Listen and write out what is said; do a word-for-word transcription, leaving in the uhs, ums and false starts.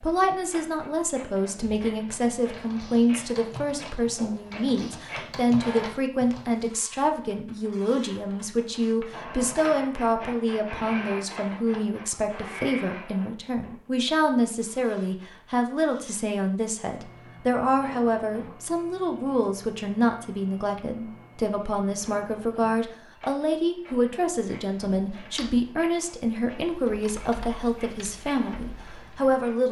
Politeness is not less opposed to making excessive complaints to the first person you meet than to the frequent and extravagant eulogiums which you bestow improperly upon those from whom you expect a favor in return. We shall necessarily have little to say on this head. There are, however, some little rules which are not to be neglected. To have upon this mark of regard, a lady who addresses a gentleman should be earnest in her inquiries of the health of his family, however little